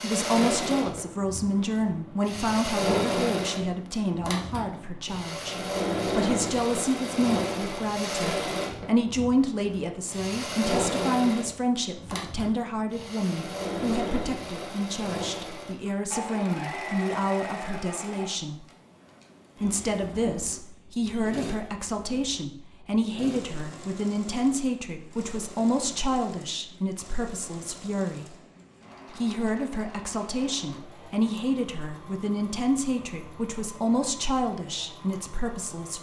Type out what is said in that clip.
He was almost jealous of Rosamond Jernin when he found how little hold she had obtained on the heart of her charge. But his jealousy was mingled with gratitude, and he joined Lady Eversley in testifying his friendship for the tender-hearted woman who had protected and cherished the heiress of Raynor in the hour of her desolation. Instead of this, he heard of her exaltation, and he hated her with an intense hatred which was almost childish in its purposeless fury. He heard of her exaltation, and he hated her with an intense hatred which was almost childish in its purposeless